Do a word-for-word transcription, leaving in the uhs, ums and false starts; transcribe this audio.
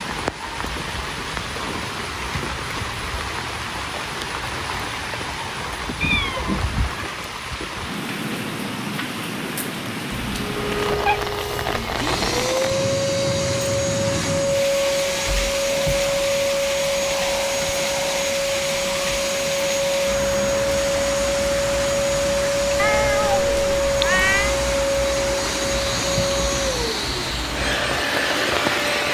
(no speech)